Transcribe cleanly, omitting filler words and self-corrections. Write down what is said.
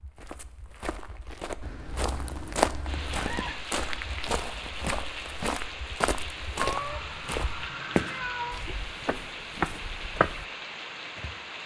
(no speech)